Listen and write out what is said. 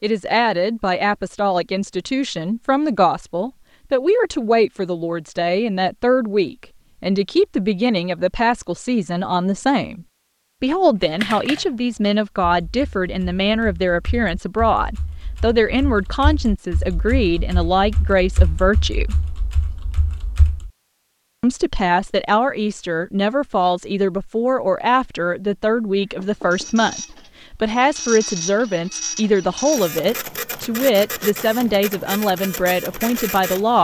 It is added by apostolic institution from the Gospel that we are to wait for the Lord's Day in that third week, and to keep the beginning of the Paschal season on the same. Behold then how each of these men of God differed in the manner of their appearance abroad, though their inward consciences agreed in a like grace of virtue. It comes to pass that our Easter never falls either before or after the third week of the first month, but has for its observance either the whole of it, to wit, the 7 days of unleavened bread appointed by the law,